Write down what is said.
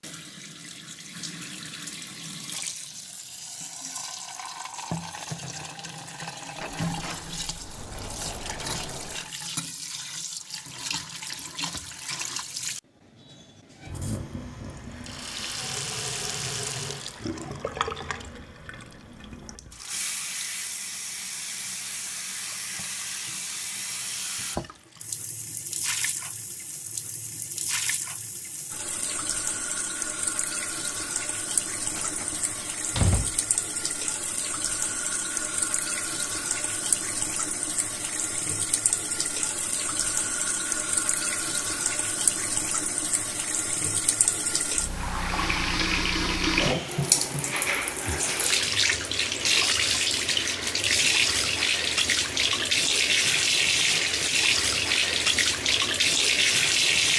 (no speech)